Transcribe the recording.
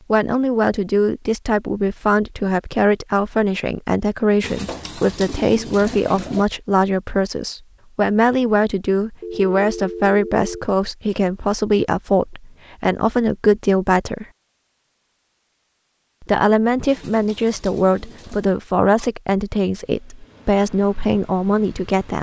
when only well-to-do, this type would be found to have carried out furnishing and decoration with the taste worthy of much larger purses. When merely well-to-do, he wears the very best clothes he can possibly afford, and often a good deal better. The Alimentive manages the world, but the Thoracic entertains it, bears no pain or money to get them.